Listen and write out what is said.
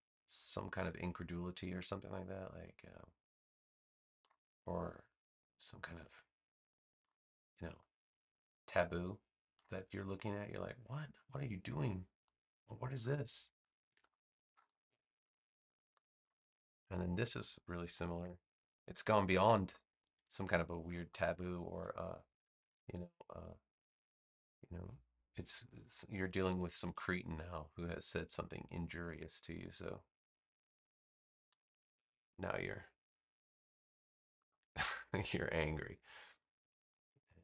some kind of incredulity or something like that, like, or some kind of, you know, taboo that you're looking at. You're like, what are you doing? What is this? And then this is really similar. It's gone beyond some kind of a weird taboo, or it's you're dealing with some cretin now who has said something injurious to you. So now you're you're angry.